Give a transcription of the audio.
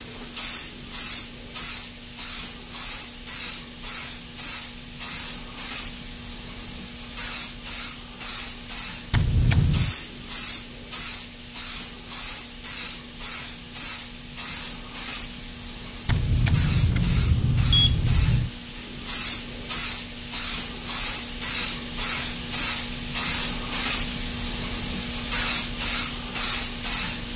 (no speech)